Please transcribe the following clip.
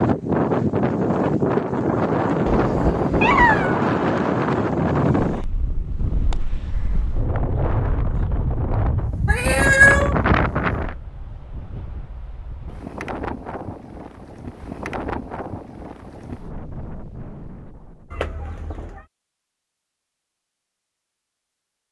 (no speech)